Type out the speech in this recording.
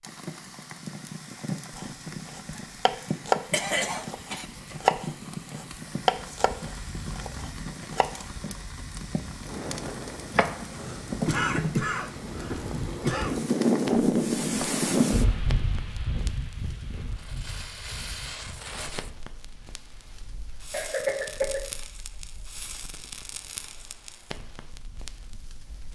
(no speech)